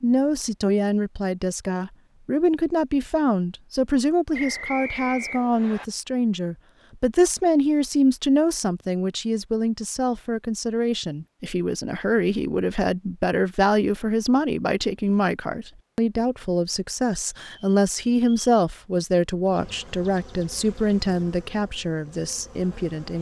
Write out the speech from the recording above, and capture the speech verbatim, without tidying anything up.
No, citoyen, replied Desgas. Reuben could not be found, so presumably his card has gone with the stranger. But this man here seems to know something which he is willing to sell for a consideration. If he was in a hurry, he would have had better value for his money by taking my cart. Doubtful of success, unless he himself was there to watch, direct, and superintend the capture of this impudent Englishman.